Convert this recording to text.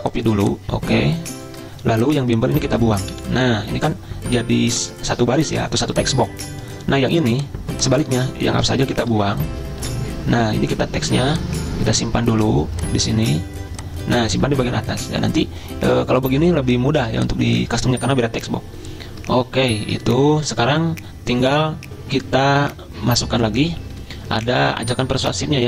copy dulu. Oke. Lalu yang bimber ini kita buang. Nah, ini kan jadi satu baris ya, atau satu text box. Nah, yang ini sebaliknya, yang apa saja kita buang. Nah, ini kita teksnya kita simpan dulu di sini. Nah, simpan di bagian atas. Ya, nanti kalau begini lebih mudah ya untuk di customnya karena beda text box. Oke, itu sekarang tinggal kita masukkan lagi ada ajakan persuasifnya ya.